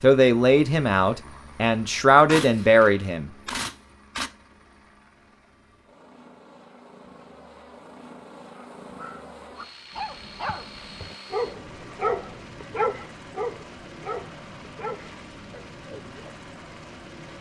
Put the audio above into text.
So they laid him out and shrouded and buried him.